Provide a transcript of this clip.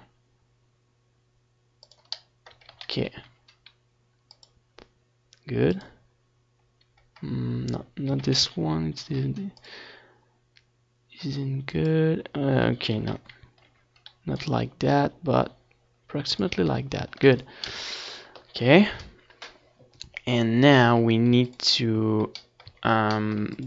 Okay. Good. No, not this one. It isn't good. Okay, no, not like that, but approximately like that. Good. Okay. And now we need to